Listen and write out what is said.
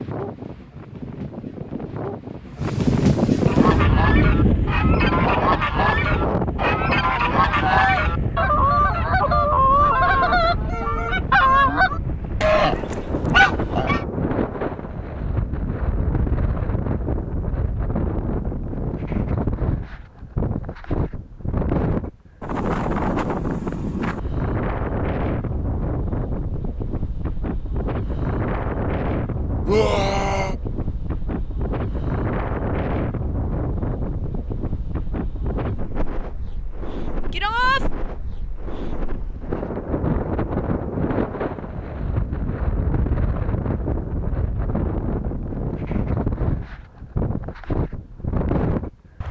Get off!